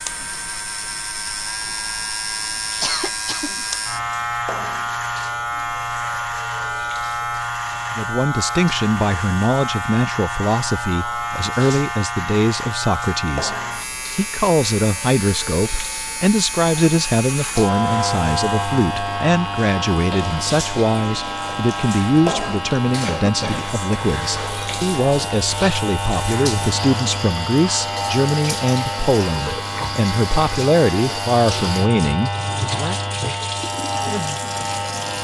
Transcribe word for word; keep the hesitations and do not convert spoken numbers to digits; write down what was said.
Had won distinction by her knowledge of natural philosophy as early as the days of Socrates. He calls it a hydroscope and describes it as having the form and size of a flute, and graduated in such wise that it can be used for determining the density of liquids. He was especially popular with the students from Greece, Germany, and Poland, and her popularity, far from waning,